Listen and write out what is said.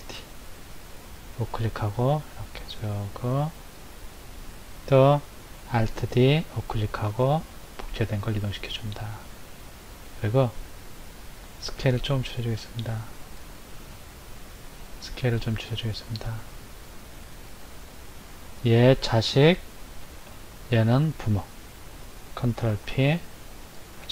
우클릭하고 이렇게 쭉 또 Alt D 우클릭하고 복제된 걸 이동시켜 줍니다. 그리고 스케일을 좀 줄여주겠습니다. 스케일을 좀 줄여주겠습니다. 얘 자식, 얘는 부모. Ctrl P